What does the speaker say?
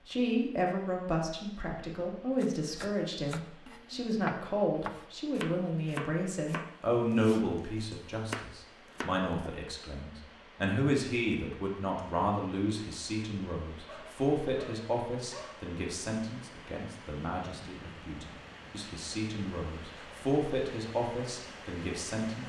She, ever robust and practical, always discouraged him. She was not cold. She would willingly embrace him. O noble piece of justice, mine author exclaims, and who is he that would not rather lose his seat and robes, forfeit his office, than give sentence against the majesty of beauty? Lose his seat and robes, forfeit his office, than give sentence